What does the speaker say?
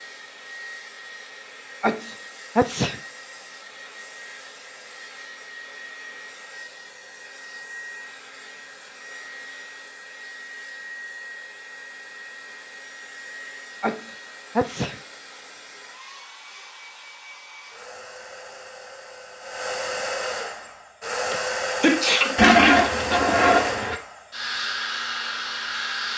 That's that's that's